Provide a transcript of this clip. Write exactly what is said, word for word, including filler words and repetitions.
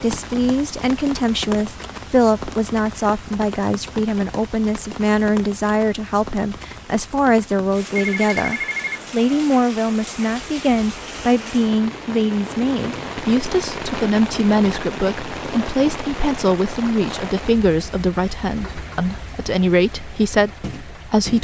Displeased and contemptuous, Philip was not softened by Guy's freedom and openness of manner and desire to help him as far as their roads lay together. Lady Morville must not begin by being lady's maid. Eustace took an empty manuscript book and placed a pencil within reach of the fingers of the right hand. "At any rate," he said, as he